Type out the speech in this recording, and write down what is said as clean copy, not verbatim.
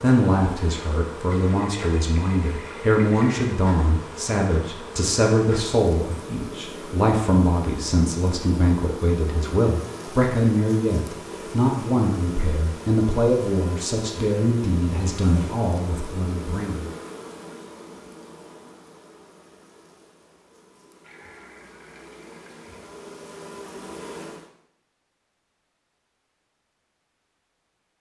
then laughed his heart, for the monster was minded, ere morn should dawn, savage, to sever the soul of each. Life from body, since lusty banquet waited his will. Breckenmere yet, not one grew pair. In the play of war, such daring deed has done it all with bloody brain.